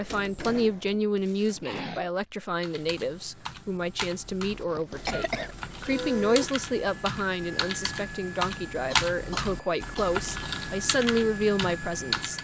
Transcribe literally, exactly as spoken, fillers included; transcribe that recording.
I find plenty of genuine amusement by electrifying the natives, whom I chance to meet or overtake. Creeping noiselessly up behind an unsuspecting donkey driver until quite close, I suddenly reveal my presence.